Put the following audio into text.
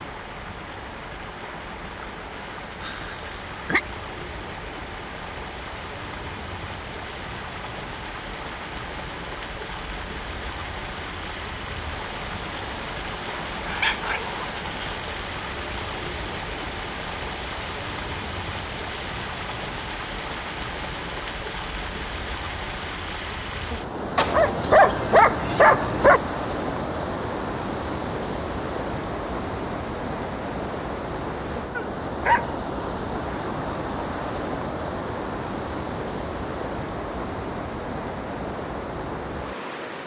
(no speech)